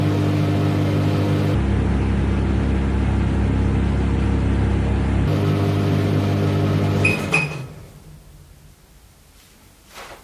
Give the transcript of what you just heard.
(no speech)